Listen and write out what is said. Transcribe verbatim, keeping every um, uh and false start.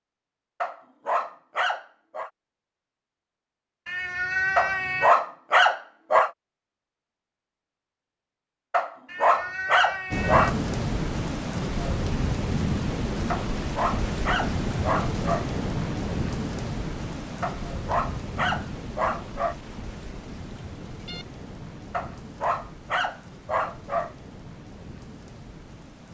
(no speech)